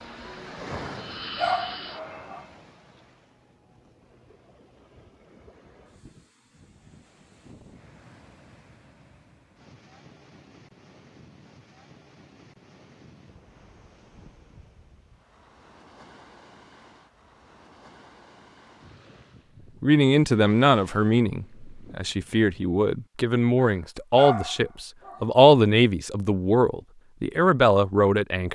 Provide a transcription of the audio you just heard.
reading into them none of her meaning, as she feared he would. Given moorings to all the ships of all the navies of the world, the Arabella rode at anchor